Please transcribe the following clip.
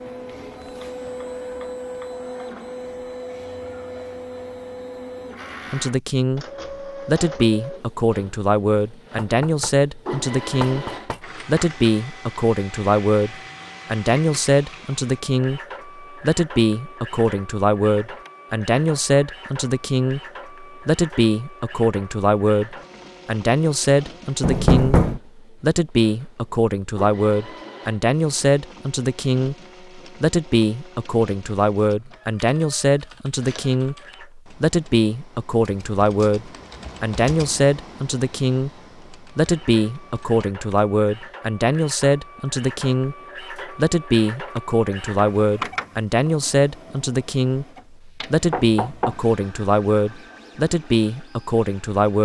Unto the king, let it be according to thy word. And Daniel said unto the king, let it be according to thy word. And Daniel said unto the king, let it be according to thy word. And Daniel said unto the king, let it be according to thy word. And Daniel said unto the king, let it be according to thy word. And Daniel said unto the king, let it be according to thy word. And Daniel said unto the king, let it be according to thy word. And Daniel said unto the king, let it be according to thy word. And Daniel said unto the king, let it be according to thy word. And Daniel said unto the king, let it be according to thy word. Let it be according to thy word.